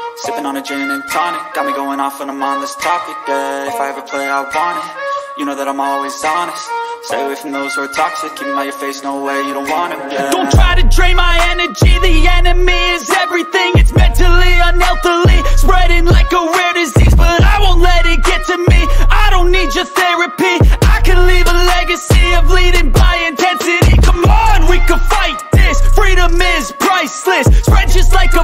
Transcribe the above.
Sipping on a gin and tonic, got me going off when I'm on this topic, yeah. If I ever play, I want it, you know that I'm always honest. Stay away from those who are toxic, keep them out your face, no way, you don't want it, yeah. Don't try to drain my energy, the enemy is everything. It's mentally, unhealthily, spreading like a rare disease. But I won't let it get to me, I don't need your therapy. I can leave a legacy of leading by intensity. Come on, we can fight this, freedom is priceless. Spread just like a